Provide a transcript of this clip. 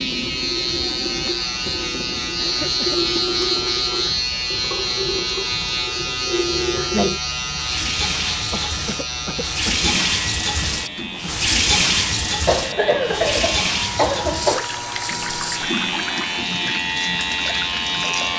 Like,